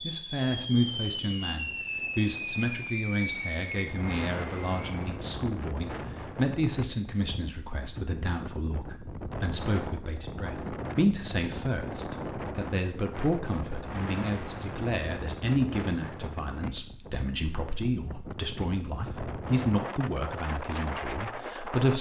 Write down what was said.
This fair, smooth-faced young man, whose symmetrically arranged hair gave him the air of a large and neat schoolboy, met the Assistant Commissioner's request with a doubtful look, and spoke with bated breath. "Mean to say, first, that there's but poor comfort in being able to declare that any given act of violence, damaging property or destroying life, is not the work of anarchism at all, but of